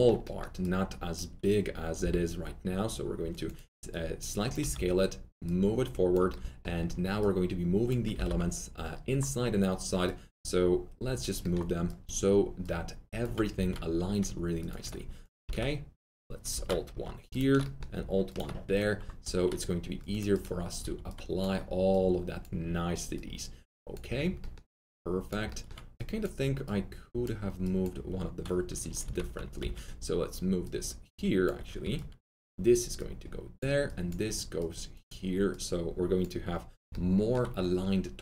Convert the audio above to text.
part, not as big as it is right now. So we're going to slightly scale it, move it forward, and now we're going to be moving the elements inside and outside. So let's just move them so that everything aligns really nicely. Okay, let's Alt-1 here and Alt-1 there. So it's going to be easier for us to apply all of that niceties. Okay, perfect. I kind of think I could have moved one of the vertices differently. So let's move this here actually. This is going to go there and this goes here. So we're going to have more aligned